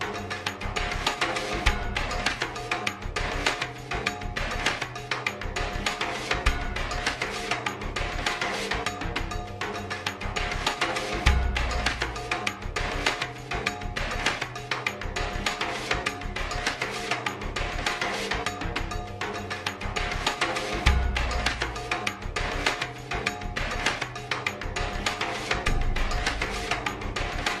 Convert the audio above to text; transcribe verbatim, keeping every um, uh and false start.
(no speech)